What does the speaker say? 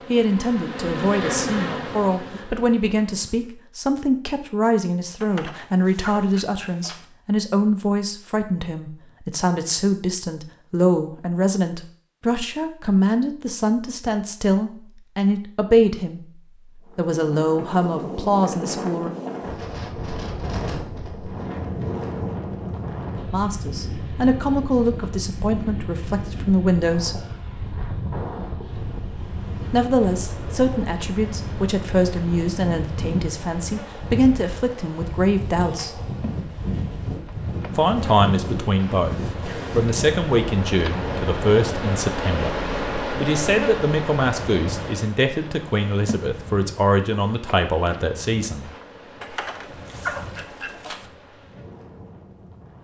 He had intended to avoid a scene or quarrel, but when he began to speak something kept rising in his throat and retarded his utterance, and his own voice frightened him, it sounded so distant, low, and resonant. Russia commanded the sun to stand still, and it obeyed him. There was a low hum of applause in the schoolroom. Masters, and a comical look of disappointment reflected from the windows. Nevertheless, certain attributes, which at first amused and entertained his fancy, began to afflict him with grave doubts. Fine time is between both, from the second week in June to the first in September. It is said that the Michaelmas goose is indebted to Queen Elizabeth for its origin on the table at that season.